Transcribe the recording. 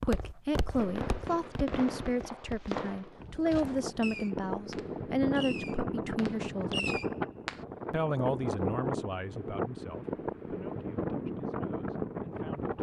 Quick, Aunt Chloe, a cloth dipped in spirits of turpentine, to lay over the stomach and bowels, and another to put between her shoulders. Telling all these enormous lies about himself,